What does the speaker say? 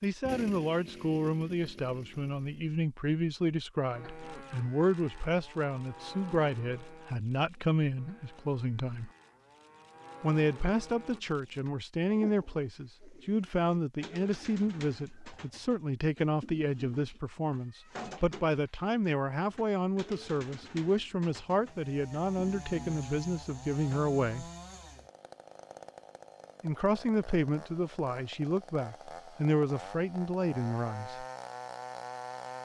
They sat in the large schoolroom of the establishment on the evening previously described, and word was passed round that Sue Bridehead had not come in at closing time. When they had passed up the church and were standing in their places, Jude found that the antecedent visit had certainly taken off the edge of this performance, but by the time they were halfway on with the service, he wished from his heart that he had not undertaken the business of giving her away. In crossing the pavement to the fly, she looked back, and there was a frightened light in her eyes.